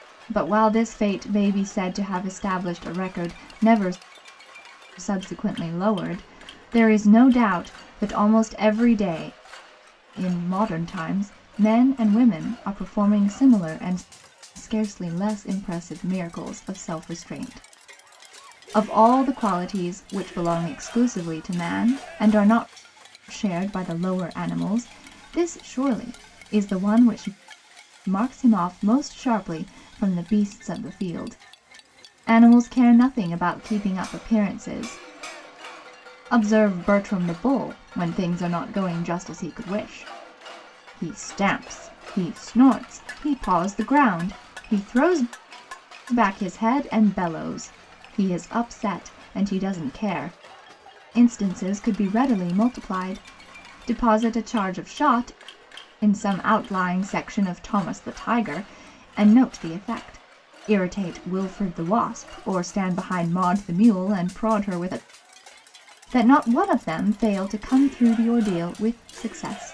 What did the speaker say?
But while this fate may be said to have established a record never subsequently lowered, there is no doubt that almost every day, in modern times, men and women are performing similar and scarcely less impressive miracles of self-restraint. Of all the qualities which belong exclusively to man, and are not shared by the lower animals, this surely is the one which marks him off most sharply from the beasts of the field. Animals care nothing about keeping up appearances. Observe Bertram the bull when things are not going just as he could wish. He stamps, he snorts, he paws the ground, he throws back his head and bellows. He is upset, and he doesn't care. Instances could be readily multiplied. Deposit a charge of shot in some outlying section of Thomas the Tiger, and note the effect. Irritate Wilfred the Wasp, or stand behind Maud the Mule and prod her with it, that not one of them fail to come through the ordeal with success.